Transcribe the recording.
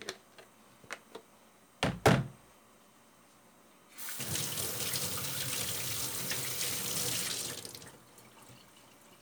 (no speech)